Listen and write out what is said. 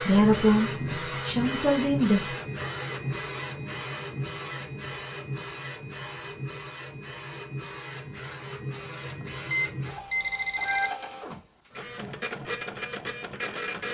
Thereupon, Shamsuddin